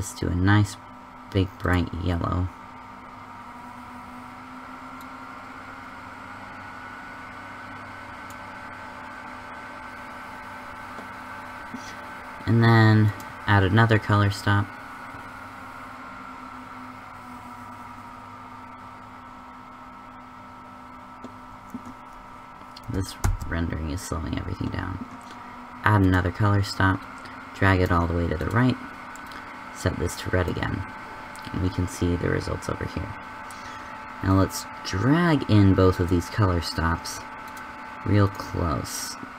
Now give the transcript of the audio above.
Let's do a nice big bright yellow. And then add another color stop. This rendering is slowing everything down. Add another color stop, drag it all the way to the right, set this to red again, and we can see the results over here. Now let's drag in both of these color stops real close